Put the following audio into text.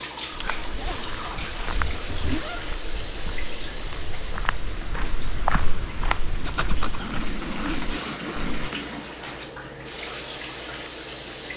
(no speech)